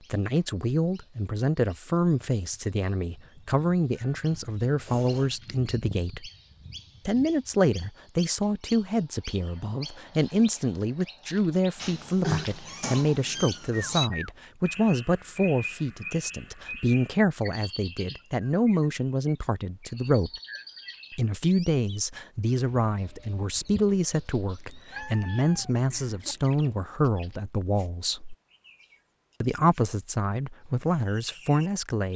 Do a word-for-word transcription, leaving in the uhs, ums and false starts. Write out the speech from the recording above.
The knights wheeled and presented a firm face to the enemy, covering the entrance of their followers into the gate. Ten minutes later they saw two heads appear above, and instantly withdrew their feet from the bucket and made a stroke to the side, which was but four feet distant, being careful as they did that no motion was imparted to the rope. In a few days these arrived and were speedily set to work, and immense masses of stone were hurled at the walls. To the opposite side, with ladders for an escalade,